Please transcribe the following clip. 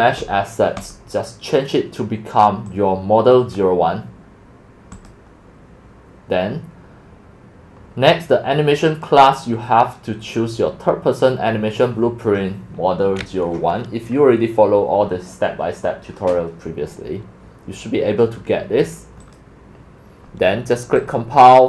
mesh assets, just change it to become your model 01. Then next, the animation class, you have to choose your third-person animation blueprint model 01. If you already follow all the step-by-step tutorial previously, you should be able to get this. Then just click compile